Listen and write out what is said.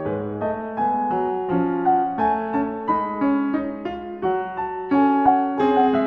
(no speech)